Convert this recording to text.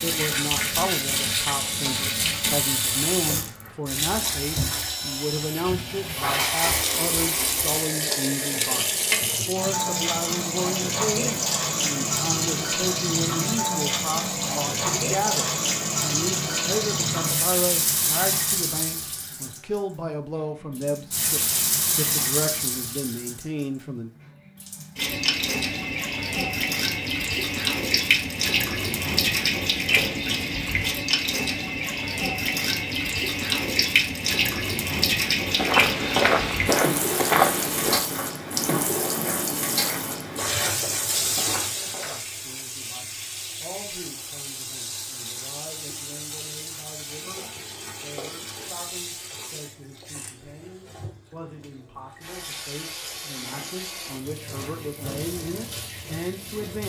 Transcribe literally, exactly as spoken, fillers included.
it was not probable that Palpatine was the presence of man, for in that case, he would have announced it by half-uttered, sullen, angry barks. The chorus of loudly roaring the cave, and the time was approaching when the usual crowd called to be gathered. And later the Katahara, dragged to the bank, was killed by a blow from Neb's stick, if the direction has been maintained from the Was it impossible to face the matches on which Herbert was laying in it, and to advance